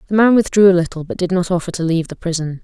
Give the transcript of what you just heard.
The man withdrew a little, but did not offer to leave the prison.